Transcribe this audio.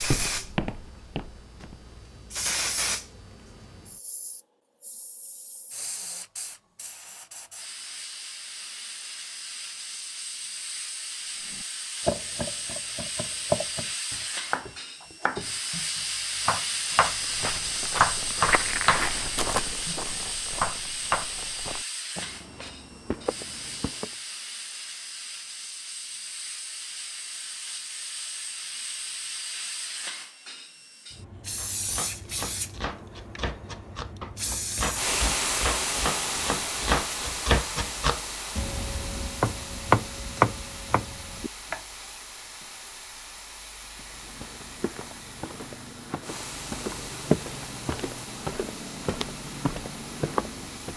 (no speech)